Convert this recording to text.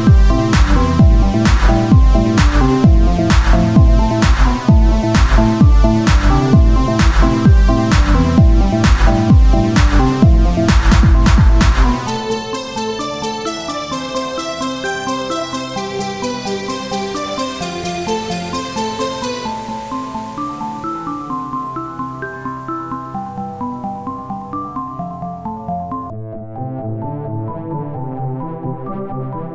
(no speech)